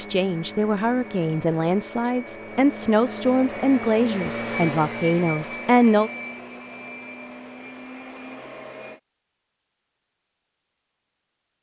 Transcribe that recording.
exchange, there were hurricanes and landslides and snowstorms and glaciers and volcanoes and no